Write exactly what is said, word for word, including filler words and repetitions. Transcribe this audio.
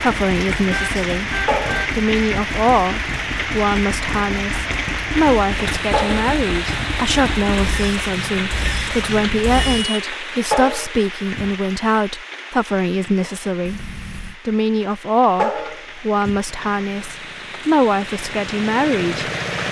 Suffering is necessary, the meaning of all. One must harness. My wife is getting married. A short man was saying something, but when Pierre entered, he stopped speaking and went out. Suffering is necessary, the meaning of all. One must harness. My wife is getting married.